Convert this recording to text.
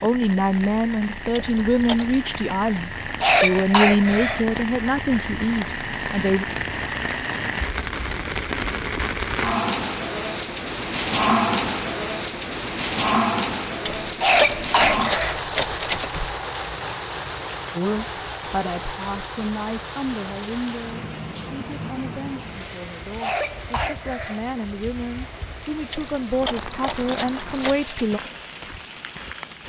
Only 9 men and 13 women reached the island. They were nearly naked and had nothing to eat, and they but I passed the night under her window, seated on a bench before her door, the shipwrecked men and women, whom he took on board his cutter and conveyed to London.